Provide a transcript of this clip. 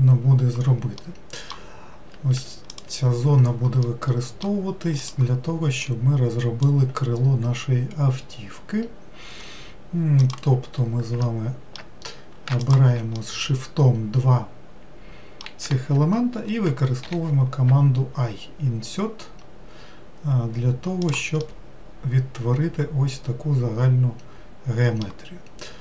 буде зробити. Ось ця зона буде використовуватись для того, щоб ми розробили крило нашої автівки. Тобто ми з вами обираємо з Shift 2 цих елемента і використовуємо команду I, Insert, для того, щоб відтворити ось таку загальну геометрію.